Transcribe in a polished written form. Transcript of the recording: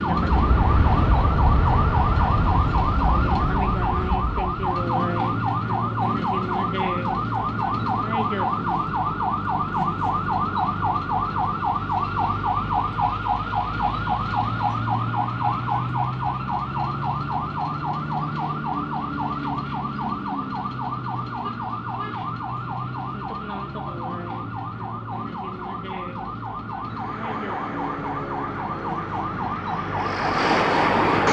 (no speech)